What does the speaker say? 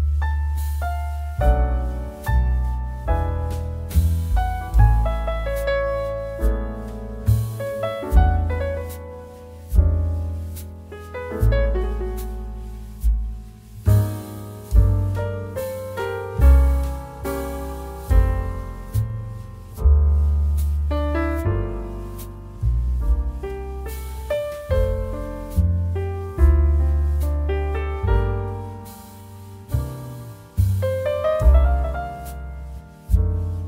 (no speech)